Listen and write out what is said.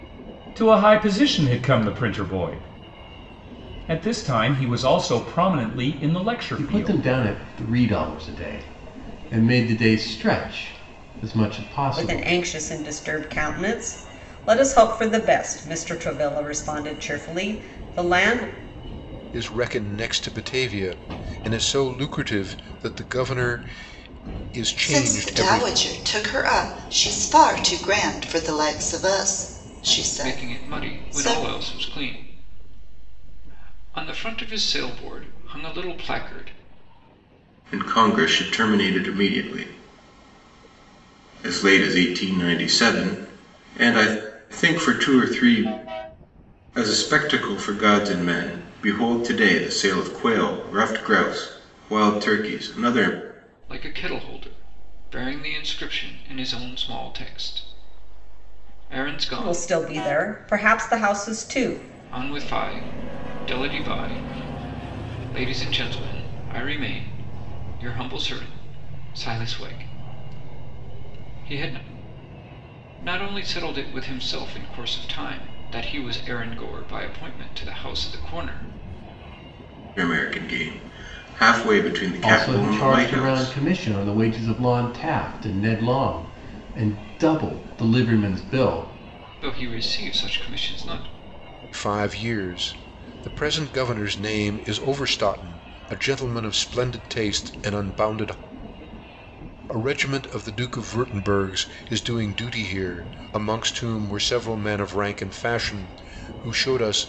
To a high position had come the printer boy. At this time, he was also prominently in the lecture field. He put them down at $3 a day and made the day stretch as much as possible. With an anxious and disturbed countenance. Let us hope for the best, Mr. Travilla responded cheerfully. The land is reckoned next to Batavia and is so lucrative that the governor is changed. Since the Dowager took her up, she's far too grand for the likes of us, she said. Making it muddy when all else was clean. On the front of his sailboard hung a little placard. And Congress should terminate it immediately. As late as 1897, and I think for 2 or 3, as a spectacle for gods and men, behold today the sale of quail, ruffed grouse, wild turkeys, and other, like a kettle holder, bearing the inscription in his own small text. Aaron's gone. Will still be there. Perhaps the houses too. On with Phi, Della Divide. Ladies and gentlemen, I remain your humble servant, Silas Wegg. He had not only settled it with himself in course of time that he was Aaron Gore by appointment to the house of the corner. American game, halfway between the Capitol and the White House. Also charged around commission on the wages of Lon Taft and Ned Long, and doubled the liveryman's bill. Though he received such commissions not 5 years. The present governor's name is Overstoughton, a gentleman of splendid taste and unbounded. A regiment of the Duke of Württemberg's is doing duty here, amongst whom were several men of rank and fashion, who showed us